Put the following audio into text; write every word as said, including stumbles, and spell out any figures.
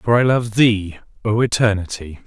For I love thee, O eternity.